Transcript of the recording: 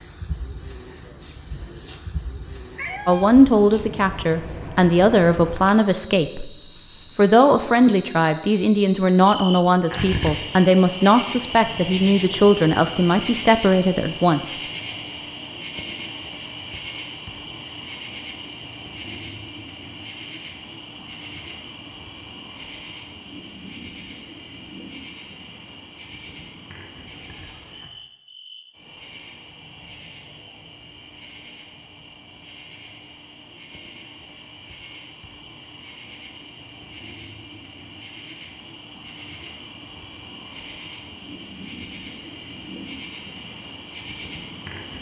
One told of the capture, and the other of a plan of escape. For though a friendly tribe, these Indians were not Onawanda's people, and they must not suspect that he knew the children, else they might be separated at once.